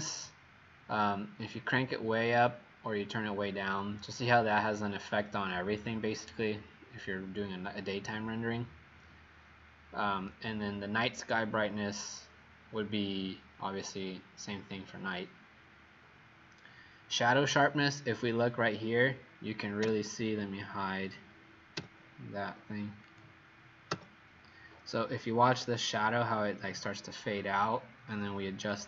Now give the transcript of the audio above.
if you crank it way up or you turn it way down, to see how that has an effect on everything basically if you're doing a daytime rendering. And then the night sky brightness would be obviously same thing for night. Shadow sharpness, if we look right here, you can really see, let me hide that thing. So if you watch the shadow, how it like starts to fade out, and then we adjust